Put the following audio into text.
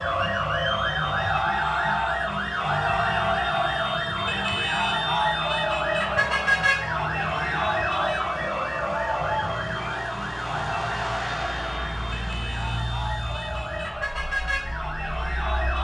(no speech)